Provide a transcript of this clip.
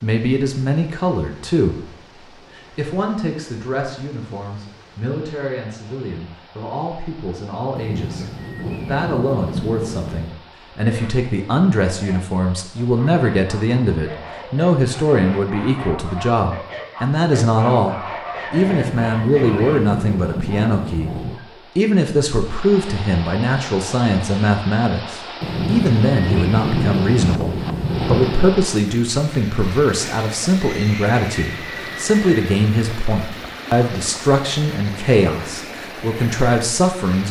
Maybe it is many-colored, too. If one takes the dress uniforms, military and civilian, of all peoples and all ages, that alone is worth something. And if you take the undress uniforms, you will never get to the end of it. No historian would be equal to the job. And that is not all. Even if man really were nothing but a piano key, even if this were proved to him by natural science and mathematics, even then he would not become reasonable, but would purposely do something perverse out of simple ingratitude, simply to gain his point. Destruction and chaos will contrive sufferings